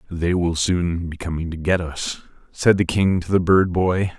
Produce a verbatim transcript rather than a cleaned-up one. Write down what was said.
"They will soon be coming to get us," said the king to the bird boy.